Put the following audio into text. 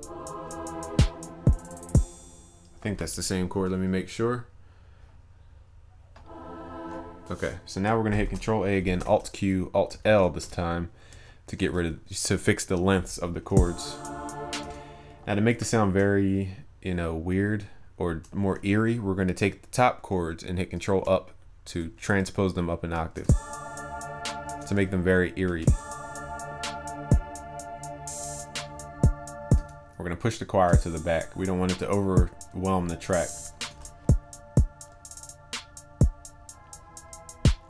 I think that's the same chord. Let me make sure. Okay, so now we're gonna hit Control A again, Alt Q, Alt L this time to get rid of, to fix the lengths of the chords. Now to make the sound very, you know, weird or more eerie, we're gonna take the top chords and hit Control Up to transpose them up an octave to make them very eerie. We're gonna push the choir to the back. We don't want it to overwhelm the track.